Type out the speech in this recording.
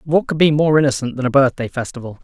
What could be more innocent than a birthday festival?